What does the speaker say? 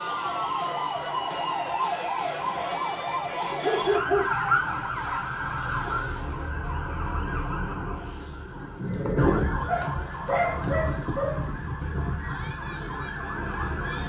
(no speech)